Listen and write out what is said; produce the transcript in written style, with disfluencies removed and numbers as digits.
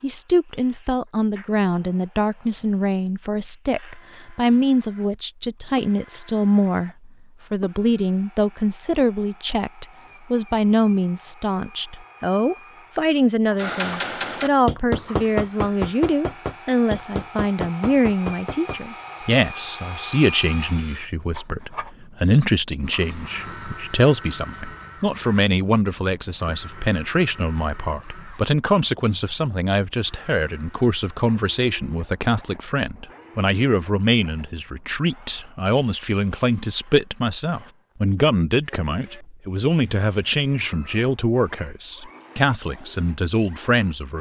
He stooped and felt on the ground in the darkness and rain for a stick by means of which to tighten it still more, for the bleeding, though considerably checked, was by no means staunched. "Oh, fighting's another thing, but I'll persevere as long as you do, unless I find I'm wearying my teacher." "Yes, I see a change in you," she whispered. "An interesting change, which tells me something. Not from any wonderful exercise of penetration on my part, but in consequence of something I have just heard in course of conversation with a Catholic friend. When I hear of Romain and his retreat, I almost feel inclined to spit myself. When Gunn did come out, it was only to have a change from jail to workhouse. Catholics, and as old friends of